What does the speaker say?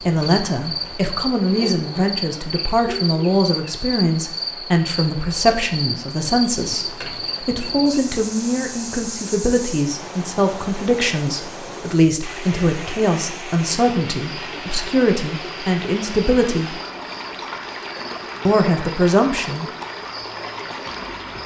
In the latter, if common reason ventures to depart from the laws of experience and from the perceptions of the senses, it falls into mere inconceivabilities and self-contradictions, at least into a chaos, uncertainty, obscurity, and instability, or have the presumption